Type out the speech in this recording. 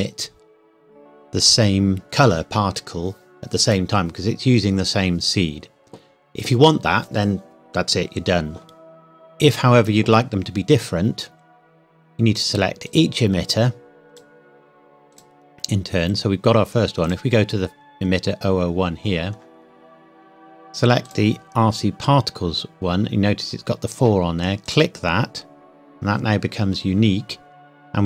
it the same colour particle at the same time because it's using the same seed. If you want that, then that's it, you're done. If, however, you'd like them to be different, you need to select each emitter in turn. So we've got our first one. If we go to the emitter 001 here, select the RC Particles one, you notice it's got the 4 on there, click that, and that now becomes unique.